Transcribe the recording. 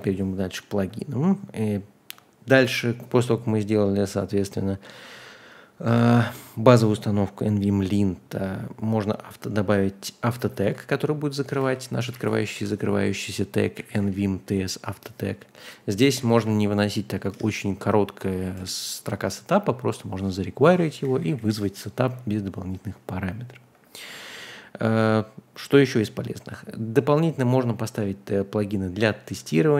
Перейдем дальше к плагинам. И дальше, после того, как мы сделали, соответственно, базовую установку NVMe-Lint, можно добавить автотег, который будет закрывать наш открывающий и закрывающийся тег NVMe-TS автотег. Здесь можно не выносить, так как очень короткая строка сетапа, просто можно зареквайрить его и вызвать сетап без дополнительных параметров. Что еще из полезных? Дополнительно можно поставить плагины для тестирования.